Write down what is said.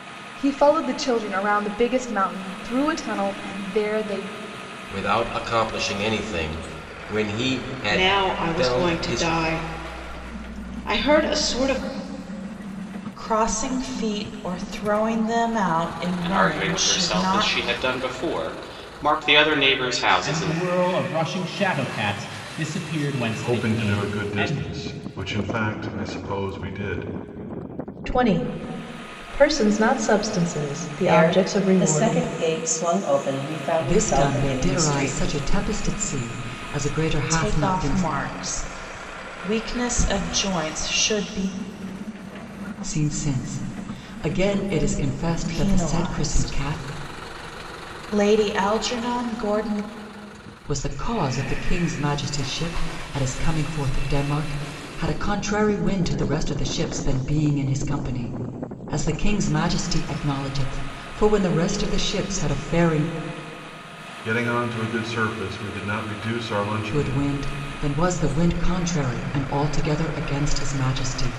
He followed the children around the biggest mountain, through a tunnel, and there they... Without accomplishing anything, when he had... Now I was going to die. I heard a sort of crossing feet or throwing them out in and arguing with herself as she had done before, marked the other neighbors' houses. And the whirl of rushing shadow cats disappeared whence they came. Hoping to do a good distance, which in fact, I suppose we did. 20. Persons, not substances, the objects of reward. The second gate swung open, and we found this done may terrorize such a tempest at sea as a greater half not been marks. Weakness of joints should be seen since. Again, it is confessed that the said christened cat, Lady Algernon Gordon, was the cause of the King's Majesty's ship at his coming forth of Denmark, had a contrary wind to the rest of the ships than being in his company, as the King's Majesty acknowledgeth. For when the rest of the ships had a faring, getting on to a good surface, we did not reduce our luncheon. Good wind, then was the wind contrary, and altogether against his Majesty.